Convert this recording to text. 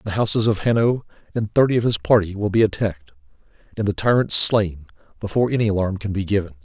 The houses of Hanno and 30 of his party will be attacked, and the tyrants slain before any alarm can be given.